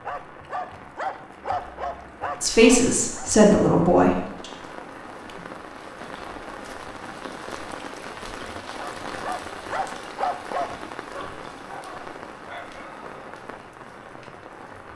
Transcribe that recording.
"It's faces," said the little boy.